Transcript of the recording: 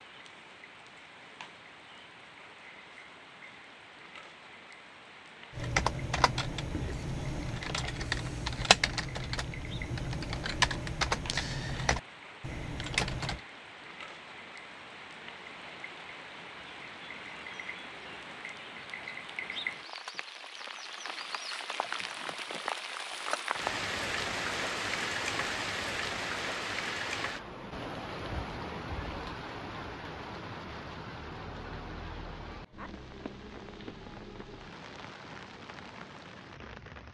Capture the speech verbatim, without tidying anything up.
(no speech)